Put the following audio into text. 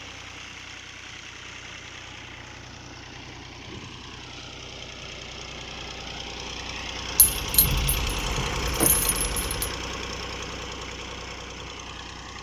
(no speech)